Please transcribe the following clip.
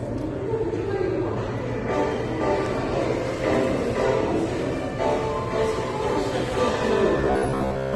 (no speech)